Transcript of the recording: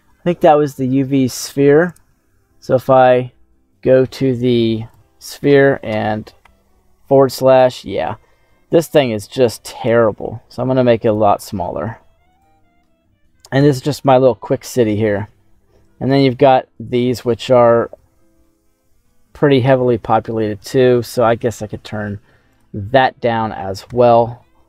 I think that was the UV sphere. So if I go to the sphere and /, yeah, this thing is just terrible. So I'm going to make it a lot smaller. And this is just my little quick city here. And then you've got these, which are pretty heavily populated too. So I guess I could turn that down as well.